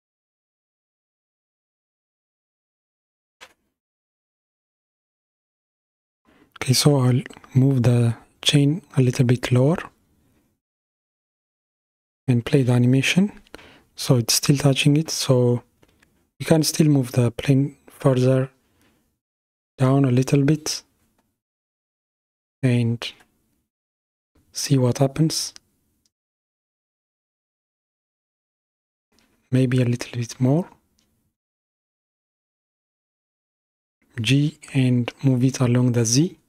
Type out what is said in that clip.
Okay, so I'll move the chain a little bit lower and play the animation. So it's still touching it, so you can still move the plane further down a little bit and see what happens. Maybe a little bit more. G and move it along the Z.